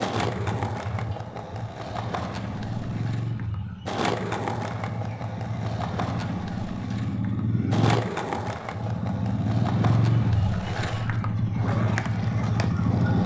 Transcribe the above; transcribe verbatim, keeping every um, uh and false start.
(no speech)